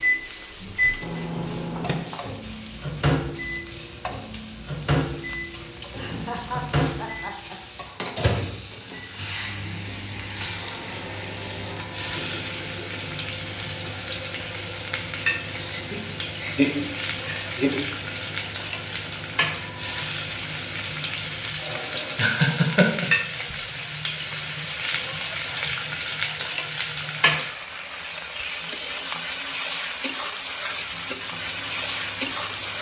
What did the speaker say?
(no speech)